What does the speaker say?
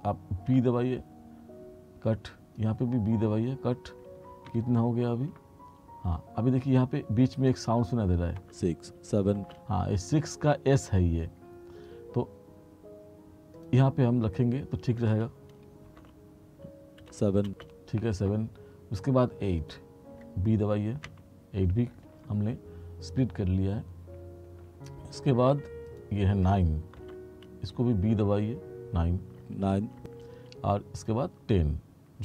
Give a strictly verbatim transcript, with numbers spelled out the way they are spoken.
आप बी दबाइए, कट, यहाँ पे भी बी दबाइए, कट। कितना हो गया अभी? हाँ, अभी देखिए यहाँ पे बीच में एक साउंड सुना दे रहा है, सिक्स सेवन। हाँ, ये सिक्स का एस है ये, तो यहाँ पे हम रखेंगे तो ठीक रहेगा। सेवन, ठीक है, सेवन। उसके बाद एट, बी दबाइए, एट भी हमने स्प्लिट कर लिया है। इसके बाद ये है नाइन, इसको भी बी दबाइए, नाइन, नाइन। और इसके बाद टेन,